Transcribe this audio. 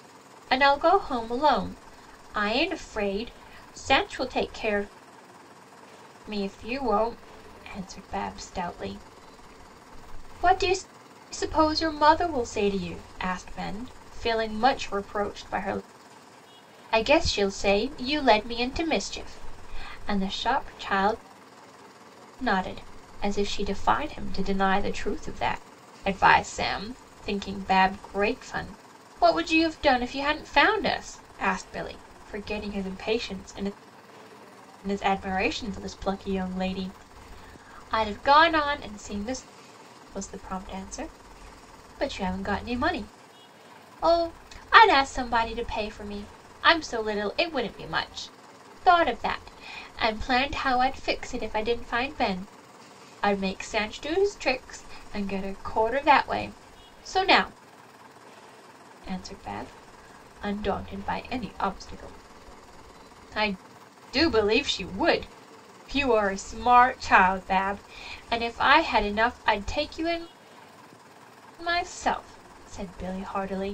and I'll go home alone. I ain't afraid. Sanch will take care of me if you won't," answered Babs stoutly. "What do you suppose your mother will say to you?" asked Ben, feeling much reproached by her. "I guess she'll say you led me into mischief," and the shop child nodded, as if she defied him to deny the truth of that, advised Sam, thinking Bab great fun. "What would you have done if you hadn't found us?" asked Billy, forgetting his impatience and his admiration for this plucky young lady. "I'd have gone on and seen this," was the prompt answer. "But you haven't got any money." "Oh, I'd ask somebody to pay for me. I'm so little it wouldn't be much. Thought of that, and planned how I'd fix it if I didn't find Ben. I'd make Sanch do his tricks and get a quarter that way. So now," answered Bab, undaunted by any obstacle. "I do believe she would. You are a smart child, Bab, and if I had enough I'd take you in myself," said Billy heartily.